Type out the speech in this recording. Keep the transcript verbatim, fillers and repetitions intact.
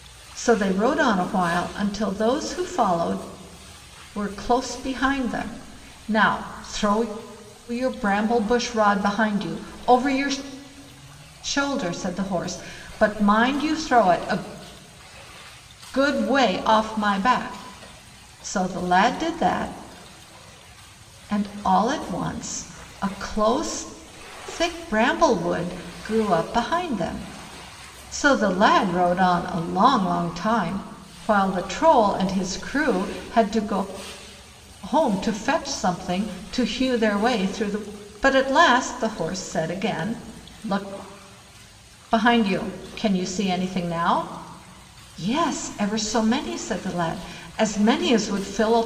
So they rode on a while until those who followed were close behind them. Now throw your bramble bush rod behind you, over your shoulder, said the horse, but mind you throw it a good way off my back. So the lad did that, and all at once a close, thick bramblewood grew up behind them. So the lad rode on a long, long time, while the Troll and his crew had to go home to fetch something to hew their way through the... But at last the horse said again, "Look behind you. Can you see anything now?" "Yes, ever so many," said the lad, "as many as would fill a